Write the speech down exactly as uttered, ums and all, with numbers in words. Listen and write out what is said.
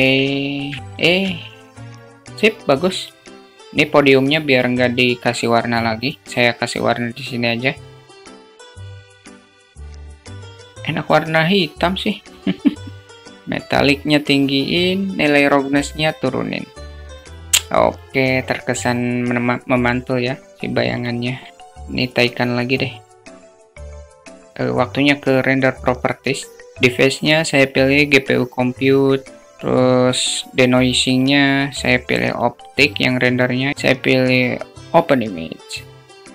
Eh, eh, sip, bagus. Ini podiumnya biar nggak dikasih warna lagi, saya kasih warna di sini aja. Enak warna hitam sih. Metaliknya tinggiin, nilai roughness-nya turunin. Oke, terkesan memantul ya si bayangannya. Ini taikan lagi deh. E, waktunya ke render properties. Device-nya saya pilih G P U compute. Terus denoising-nya saya pilih optik, yang rendernya saya pilih open image.